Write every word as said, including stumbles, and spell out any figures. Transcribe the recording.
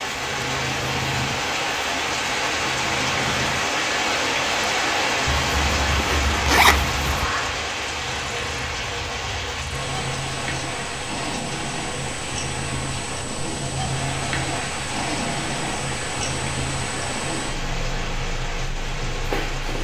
(no speech)